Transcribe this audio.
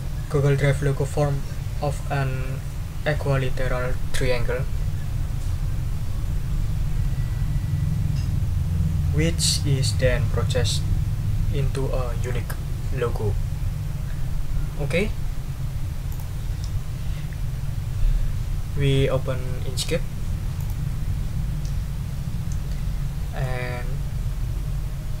Google Drive logo form of an equilateral triangle, which is then processed into a unique logo. Okay, we open Inkscape and